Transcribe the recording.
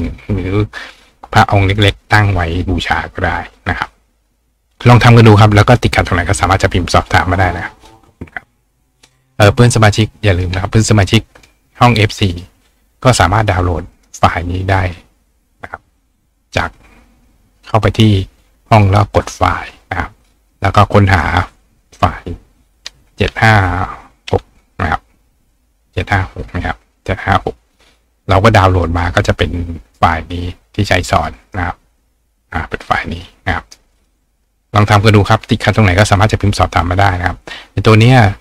หรือพระองค์เล็กๆตั้งไว้บูชาก็ได้นะครับลองทำกันดูครับแล้วก็ติดขัดตรงไหนก็สามารถจะพิมพ์สอบถามมาได้นะครับเพื่อนสมาชิกอย่าลืมนะครับเพื่อนสมาชิกห้อง F4 ก็สามารถดาวน์โหลดไฟล์นี้ได้นะครับจากเข้าไปที่ห้องแล้วกดไฟล์นะครับแล้วก็ค้นหาไฟล์756นะครับ756นะครับ756เราก็ดาวน์โหลดมาก็จะเป็นไฟล์นี้ที่ใช้สอนนะครับเป็นไฟล์นี้นะครับลองทำกันดูครับติดขัดตรงไหนก็สามารถจะพิมพ์สอบถามมาได้นะครับในตัวนี้